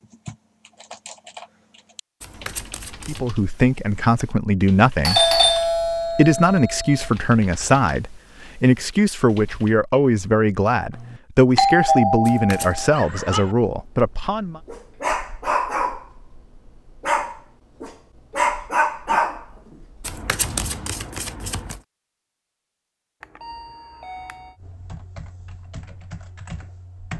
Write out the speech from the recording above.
People who think and consequently do nothing. It is not an excuse for turning aside, an excuse for which we are always very glad, though we scarcely believe in it ourselves as a rule. But upon my...